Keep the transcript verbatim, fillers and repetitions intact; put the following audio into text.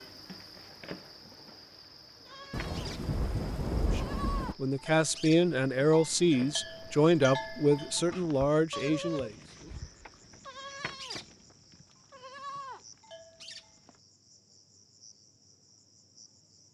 When the Caspian and Aral Seas joined up with certain large Asian lakes.